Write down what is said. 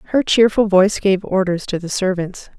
Her cheerful voice gave orders to the servants,